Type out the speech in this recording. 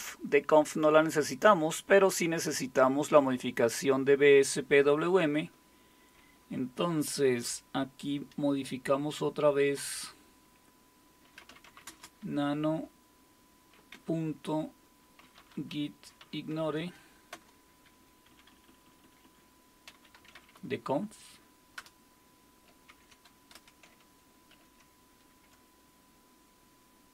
de conf no la necesitamos, pero sí necesitamos la modificación de BSPWM. Entonces aquí modificamos otra vez nano.getIgnore de conf.